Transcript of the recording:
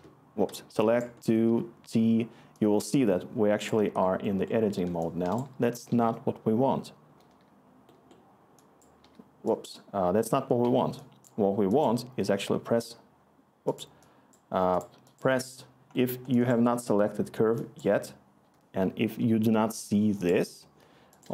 select to Z, you will see that we actually are in the editing mode now. That's not what we want. That's not what we want. What we want is actually press, if you have not selected curve yet, and if you do not see this,